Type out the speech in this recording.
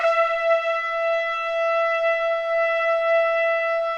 (no speech)